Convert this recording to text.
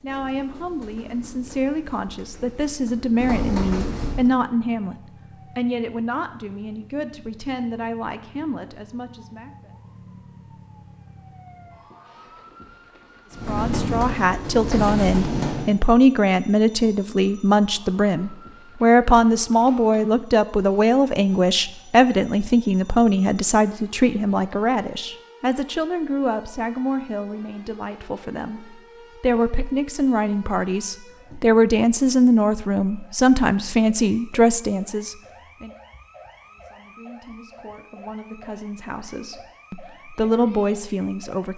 Now I am humbly and sincerely conscious that this is a demerit in me, and not in Hamlet. And yet it would not do me any good to pretend that I like Hamlet as much as Macbeth. His broad straw hat tilted on end, and Pony Grant meditatively munched the brim, whereupon the small boy looked up with a wail of anguish, evidently thinking the pony had decided to treat him like a radish. As the children grew up, Sagamore Hill remained delightful for them. There were picnics and riding parties. There were dances in the North Room, sometimes fancy dress dances, and on the green tennis court of one of the cousins' houses. The little boy's feelings overcame